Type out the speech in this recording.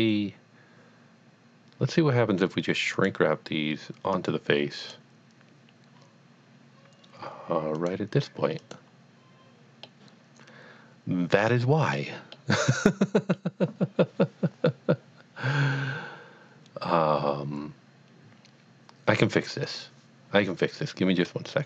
let's see what happens if we just shrink wrap these onto the face right at this point. That is why. I can fix this. Give me just 1 second.